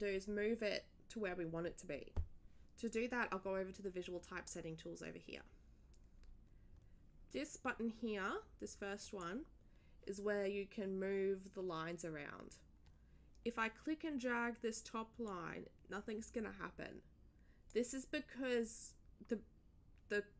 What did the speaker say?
do is move it to where we want it to be. To do that, I'll go over to the visual typesetting tools over here. This button here, this first one, is where you can move the lines around. If I click and drag this top line, nothing's going to happen. This is because the